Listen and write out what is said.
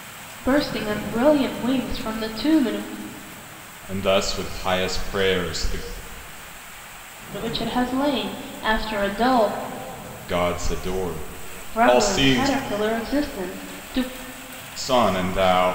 bursting on brilliant wings from the tomb, and thus with pious prayers which it has lain, after a dull, God's adored, all-seeing caterpillar existence, Son, and thou,